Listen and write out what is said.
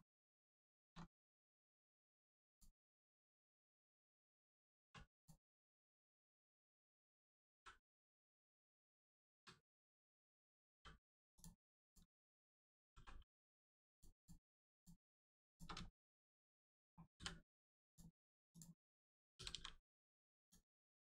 (no speech)